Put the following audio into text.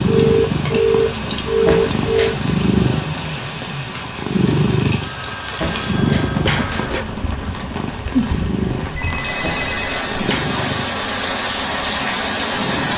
(no speech)